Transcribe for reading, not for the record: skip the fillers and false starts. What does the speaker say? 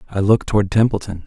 I looked toward Templeton.